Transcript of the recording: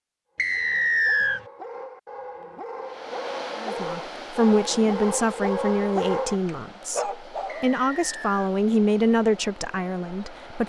from which he had been suffering for nearly 18 months. In August following, he made another trip to Ireland, but